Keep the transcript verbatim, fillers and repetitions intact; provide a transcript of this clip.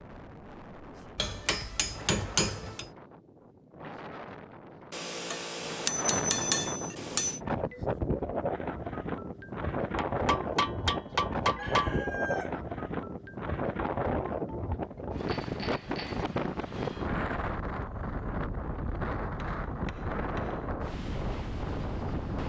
(no speech)